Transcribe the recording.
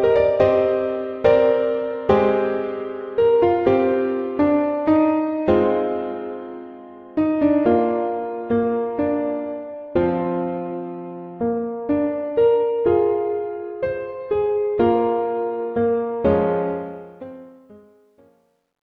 (no speech)